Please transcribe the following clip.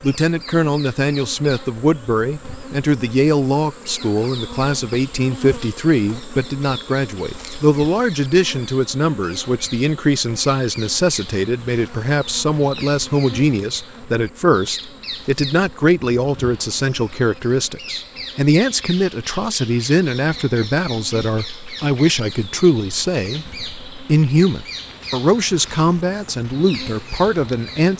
Lieutenant Colonel Nathaniel Smith of Woodbury entered the Yale Law School in the class of 1853, but did not graduate. Though the large addition to its numbers, which the increase in size necessitated, made it perhaps somewhat less homogeneous than at first, it did not greatly alter its essential characteristics. And the ants commit atrocities in and after their battles that are, I wish I could truly say, inhuman. Ferocious combats and loot are part of an ant